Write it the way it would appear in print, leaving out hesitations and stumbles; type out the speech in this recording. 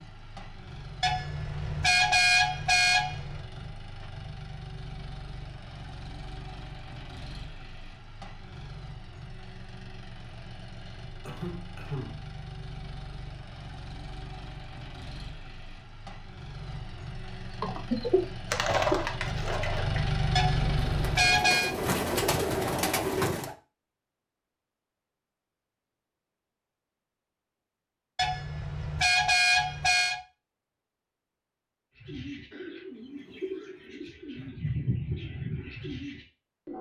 (no speech)